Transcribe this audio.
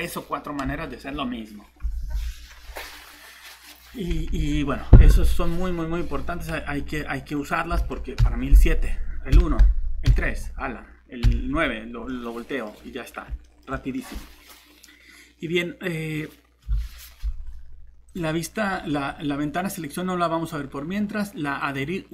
esas 4 maneras de hacer lo mismo. Y bueno, esos son muy importantes. Hay que usarlas porque para mí el 7, el 1, el 3, ala, el 9 lo volteo y ya está, rapidísimo. Y bien, la ventana selección no la vamos a ver por mientras. La adherir